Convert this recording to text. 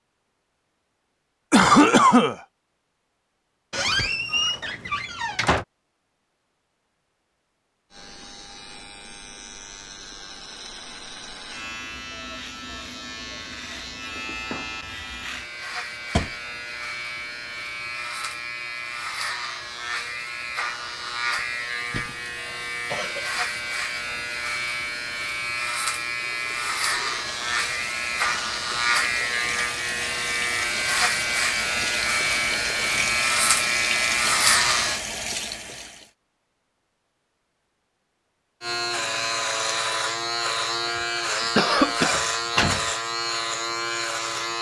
(no speech)